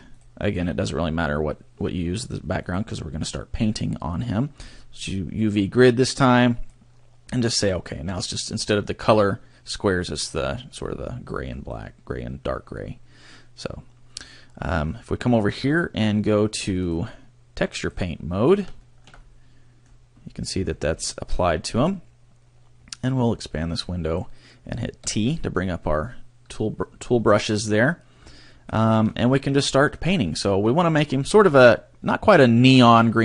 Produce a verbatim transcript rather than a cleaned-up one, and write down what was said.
Again, it doesn't really matter what, what you use as the background because we're going to start painting on him. So U V grid this time, and just say okay. Now it's just, instead of the color squares, it's the sort of the gray and black, gray and dark gray. So um, if we come over here and go to texture paint mode, you can see that that's applied to him. And we'll expand this window and hit T to bring up our tool, tool brushes there. Um, and we can just start painting. So we want to make him sort of a, not quite a neon green